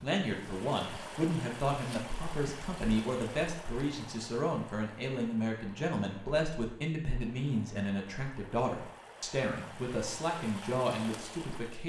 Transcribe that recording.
Lanyard, for one, wouldn't have thought him the pauper's company or the best Parisian cicerone for an ailing American gentleman blessed with independent means and an attractive daughter. Staring, with a slackened jaw and with stupefaction